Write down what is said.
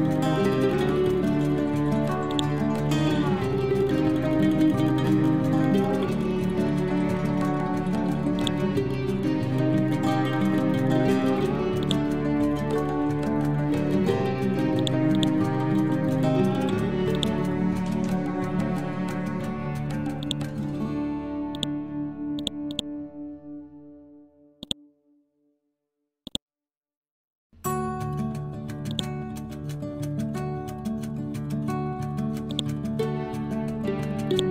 (no speech)